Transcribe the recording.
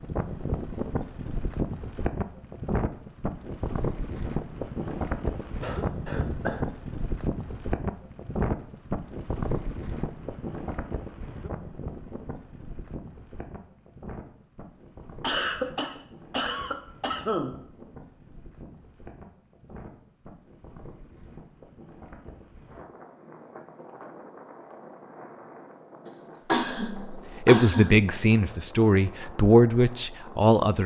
It was the big scene of the story, toward which all other